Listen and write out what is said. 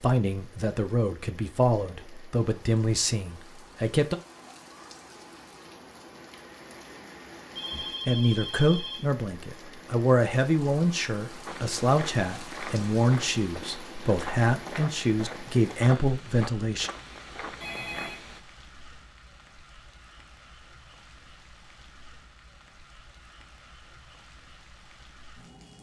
finding that the road could be followed, though but dimly seen. I kept on had neither coat nor blanket. I wore a heavy woolen shirt, a slouch hat, and worn shoes. Both hat and shoes gave ample ventilation.